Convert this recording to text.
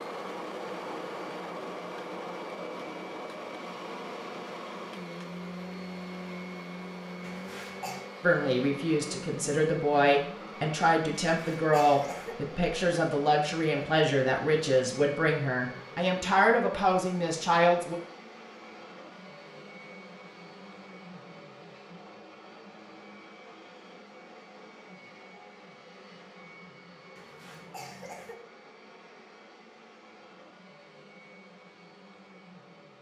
Burnley refused to consider the boy and tried to tempt the girl with pictures of the luxury and pleasure that riches would bring her. I am tired of opposing this child's...